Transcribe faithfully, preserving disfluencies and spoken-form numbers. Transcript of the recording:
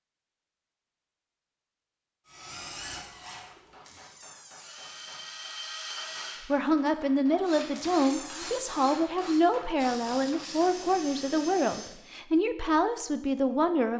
Were hung up in the middle of the dome, this hall would have no parallel in the four corners of the world, and your palace would be the wonder of